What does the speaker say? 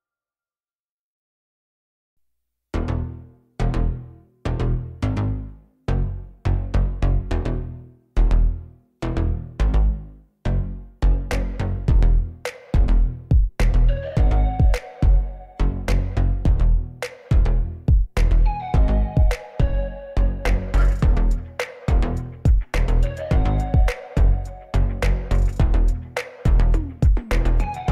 (no speech)